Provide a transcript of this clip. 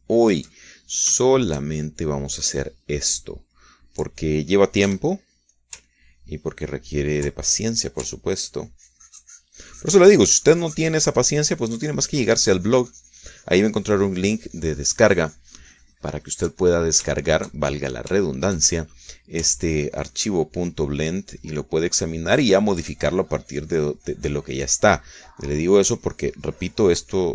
Hoy solamente vamos a hacer esto, porque lleva tiempo y porque requiere de paciencia, por supuesto. Por eso le digo, si usted no tiene esa paciencia, pues no tiene más que llegarse al blog. Ahí va a encontrar un link de descarga para que usted pueda descargar, valga la redundancia, este archivo .blend y lo puede examinar y ya modificarlo a partir de lo que ya está. Le digo eso porque, repito, esto